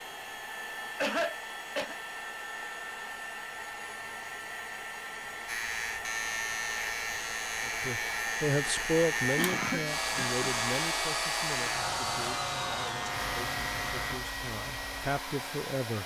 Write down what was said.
They had spoiled many attacks and waited many precious minutes to produce car, captive forever.